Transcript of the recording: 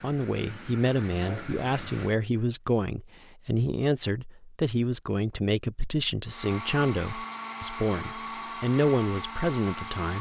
On the way he met a man who asked him where he was going, and he answered that he was going to make a petition to Singh Chando was born, and no one was present at the time,